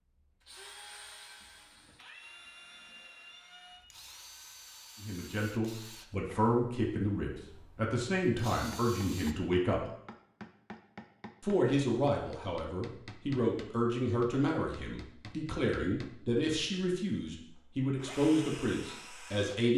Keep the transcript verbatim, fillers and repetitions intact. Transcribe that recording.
Him a gentle but firm kick in the ribs, at the same time urging him to wake up. For his arrival, however, he wrote urging her to marry him, declaring that if she refused, he would expose the prince as aiding